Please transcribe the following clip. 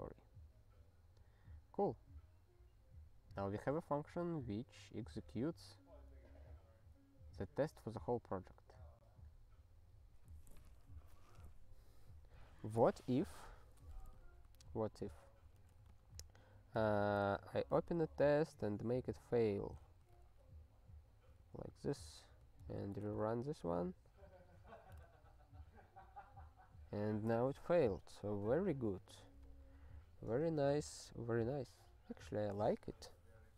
Cool. Now we have a function which executes the test for the whole project. What if I open a test and make it fail like this, and rerun this one, and now it failed. So very good, very nice, very nice. Actually, I like it.